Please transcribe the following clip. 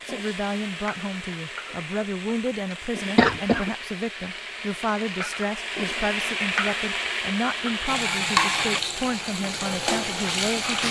rebellion brought home to you a brother wounded and a prisoner, and perhaps a victim, your father distressed, his privacy interrupted, and not improbably his estate torn from him on account of his loyalty to